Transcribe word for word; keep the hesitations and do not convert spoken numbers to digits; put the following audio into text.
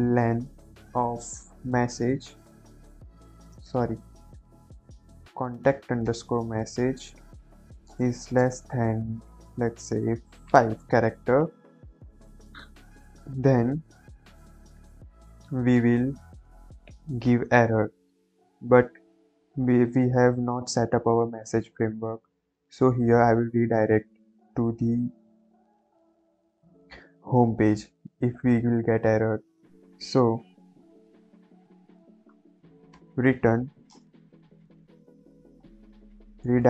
length of message sorry contact underscore message is less than, let's say, five character, then we will give error. But we, we have not set up our message framework, so here I will redirect to the home page if we will get error. So return redirect